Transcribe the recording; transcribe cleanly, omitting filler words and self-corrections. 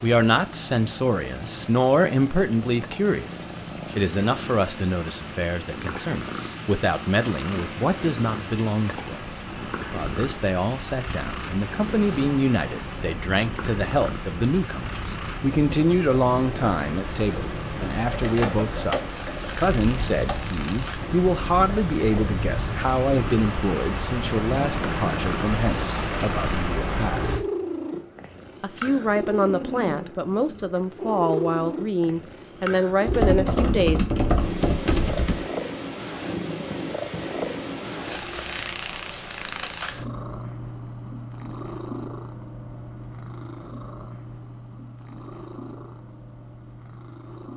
We are not censorious, nor impertinently curious. It is enough for us to notice affairs that concern us, without meddling with what does not belong to us. On this they all sat down, and the company being united, they drank to the health of the newcomers. We continued a long time at table, and after we had both supped, "Cousin," said he, "you will hardly be able to guess how I have been employed since your last departure from hence, about a year past." A few ripen on the plant, but most of them fall while green, and then ripen in a few days.